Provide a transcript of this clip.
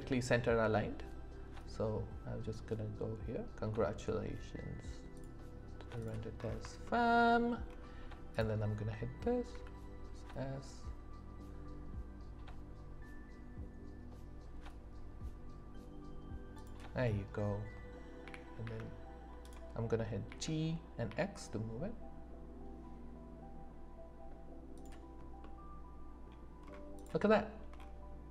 center aligned. So I'm just gonna go here. Congratulations to the render test fam, and then I'm gonna hit this as there you go, and then I'm gonna hit G and X to move it. Look at that.